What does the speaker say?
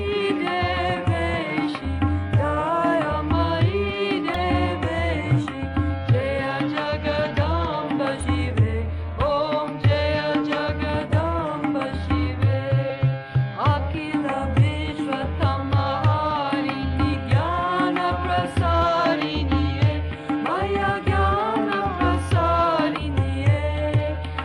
(no speech)